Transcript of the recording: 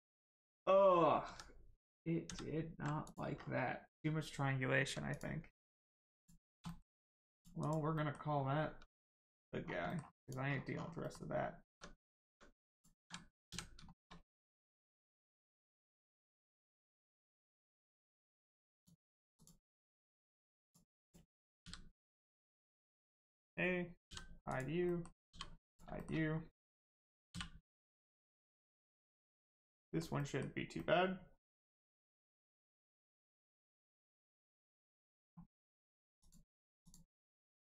Ugh. It did not like that. Too much triangulation, I think. Well, we're gonna call that the guy, because I ain't dealing with the rest of that. Hey, hide you, hide you. This one shouldn't be too bad.